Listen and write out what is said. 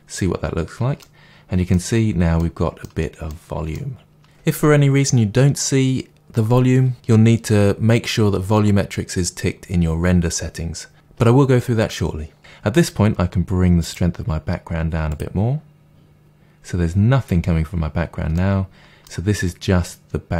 see what that looks like. And you can see now we've got a bit of volume. If for any reason you don't see the volume, you'll need to make sure that volumetrics is ticked in your render settings, but I will go through that shortly. At this point I can bring the strength of my background down a bit more. So there's nothing coming from my background now, so this is just the background